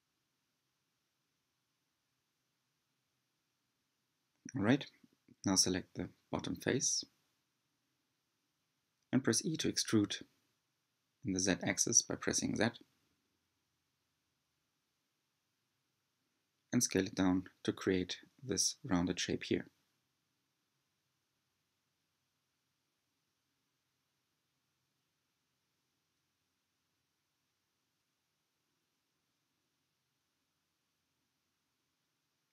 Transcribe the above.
All right, now select the bottom face and press E to extrude in the Z-axis by pressing Z, and scale it down to create this rounded shape here.